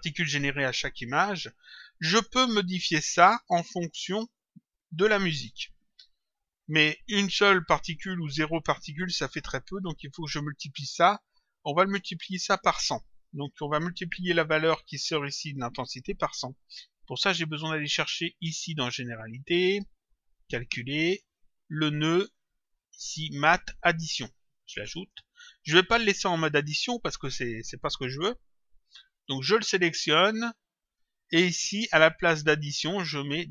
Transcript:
particules générées à chaque image, je peux modifier ça en fonction de la musique. Mais une seule particule ou 0 particule, ça fait très peu, donc il faut que je multiplie ça. On va le multiplier ça par 100. Donc on va multiplier la valeur qui sort ici de l'intensité par 100. Pour ça, j'ai besoin d'aller chercher ici dans Généralité, calculer, le nœud, ici, math, addition. Je l'ajoute. Je ne vais pas le laisser en mode addition parce que c'est pas ce que je veux. Donc je le sélectionne. Et ici, à la place d'addition, je mets